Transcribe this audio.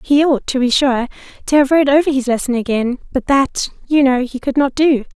He ought, to be sure, to have read over his lesson again, but that, he could not do.